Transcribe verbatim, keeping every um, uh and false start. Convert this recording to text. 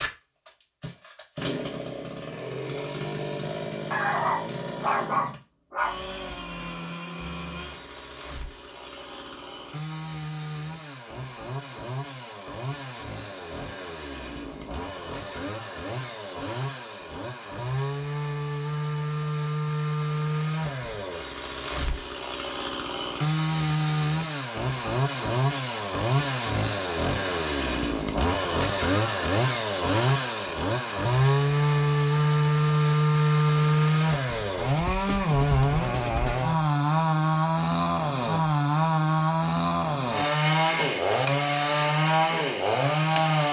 (no speech)